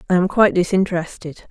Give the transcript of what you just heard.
I am quite disinterested.